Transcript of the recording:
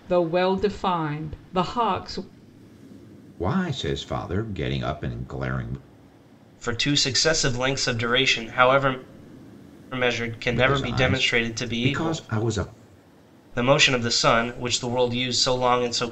though well defined. The hawks... Why, says father, getting up and glaring. For 2 successive lengths of duration, however measured, can never be demonstrated to be equal. Because I was a... The motion of the sun, which the world used so long and so